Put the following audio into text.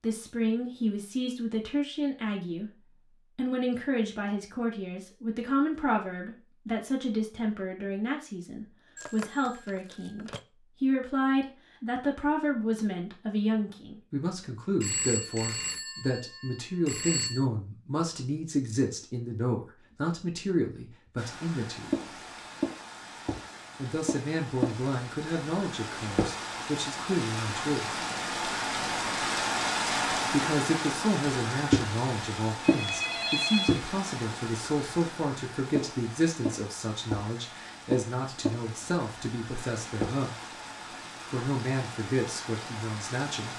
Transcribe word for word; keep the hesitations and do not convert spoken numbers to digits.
This spring he was seized with a tertian ague, and when encouraged by his courtiers with the common proverb that such a distemper during that season was health for a king, he replied that the proverb was meant of a young king. We must conclude, therefore, that material things known must needs exist in the knower, not materially, but immaterially. And thus a man born blind could have knowledge of colors, which is clearly untrue. Because if the soul has a natural knowledge of all things, it seems impossible for the soul so far to forget the existence of such knowledge as not to know itself to be possessed thereof. For no man forgets what he knows naturally.